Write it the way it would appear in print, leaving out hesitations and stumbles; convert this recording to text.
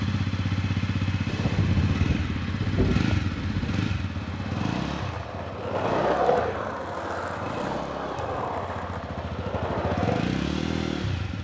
(no speech)